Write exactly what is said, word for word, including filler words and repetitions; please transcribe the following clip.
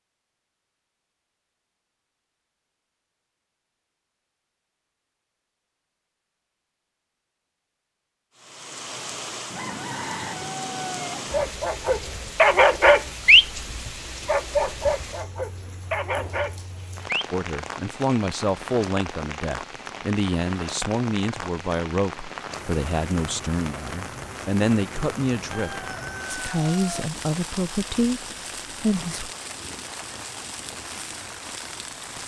Her and flung myself full length on the deck. In the end, they swung me into her by a rope, for they had no stern ladder, and then they cut me adrift. Ties and other property, and his